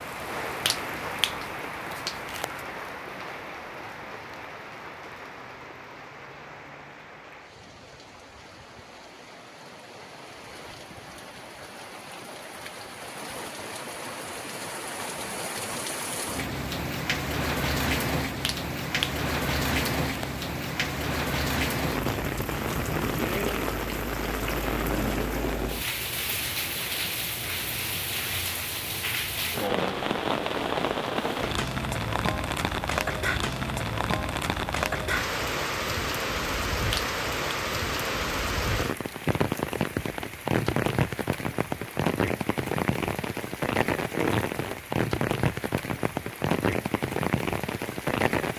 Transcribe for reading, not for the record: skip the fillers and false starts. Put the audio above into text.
(no speech)